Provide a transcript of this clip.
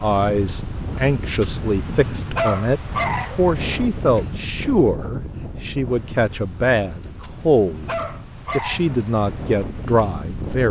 eyes anxiously fixed on it, for she felt sure she would catch a bad cold if she did not get dry very